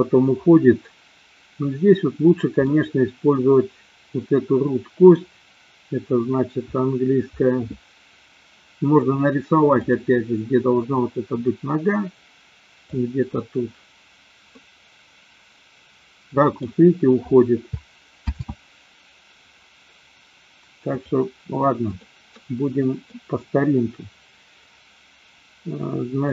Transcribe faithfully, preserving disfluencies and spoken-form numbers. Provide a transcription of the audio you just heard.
потом уходит. Но здесь вот лучше, конечно, использовать вот эту root кость. Это значит английская. Можно нарисовать опять же, где должна вот это быть нога. Где-то тут. Ракурс, видите, уходит. Так что, ладно, будем по старинке. Значит,